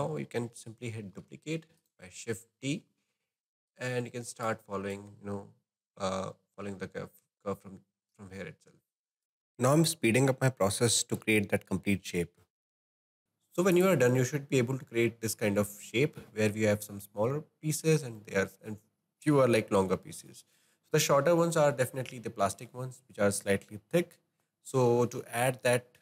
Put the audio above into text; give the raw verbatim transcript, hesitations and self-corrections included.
Now you can simply hit duplicate by Shift D, and you can start following, you know, uh, following the curve, curve from, from here itself. Now I'm speeding up my process to create that complete shape. So when you are done, you should be able to create this kind of shape where we have some smaller pieces and they are and fewer like longer pieces. So the shorter ones are definitely the plastic ones, which are slightly thick. So to add that